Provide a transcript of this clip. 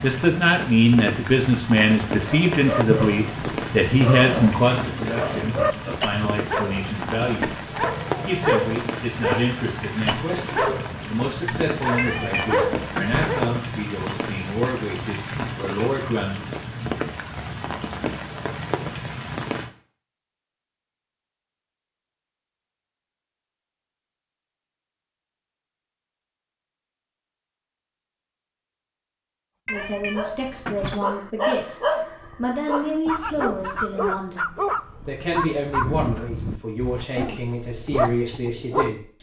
This does not mean that the businessman is deceived into the belief that he has some cost of production a final explanation of value. He simply is not interested in that question. The most successful enterprises are not found to be those paying lower wages or lower ground The Serenus Dexterous one, the guests. Madame Miriflore is still in London. There can be only one reason for your taking it as seriously as you do.